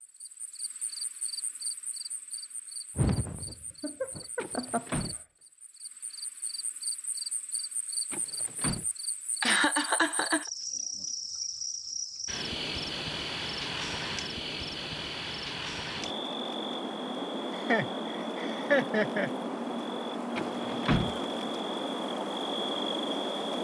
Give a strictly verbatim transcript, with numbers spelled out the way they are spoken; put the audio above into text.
(no speech)